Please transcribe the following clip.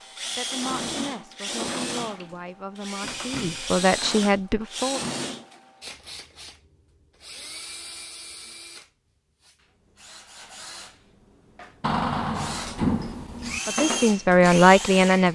that the Marchioness was not anymore the wife of the Marquis, for that she had before. But this seems very unlikely, and I never